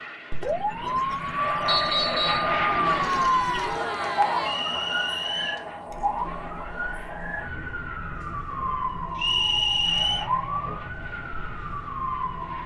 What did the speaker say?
(no speech)